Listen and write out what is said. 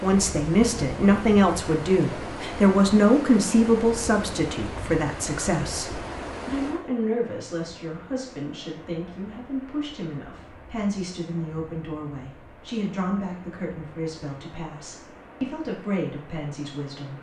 Once they missed it, nothing else would do. There was no conceivable substitute for that success. I'm not nervous lest your husband should think you haven't pushed him enough. Pansy stood in the open doorway. She had drawn back the curtain for Isabel to pass. He felt afraid of Pansy's wisdom.